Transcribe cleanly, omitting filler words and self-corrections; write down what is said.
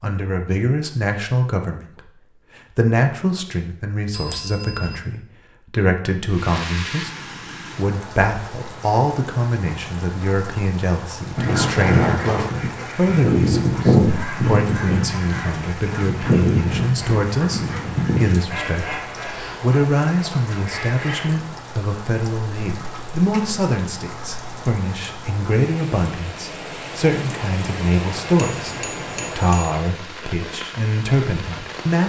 under a vigorous national government, the natural strength and resources of the country, directed to a common interest, would baffle all the combinations of European jealousy to restrain or withdraw further resource or influencing the conduct of European nations towards us in this respect would arise from the establishment of a federal navy. The more southern states furnish in greater abundance certain kinds of naval stores, tar, pitch, and turpentine.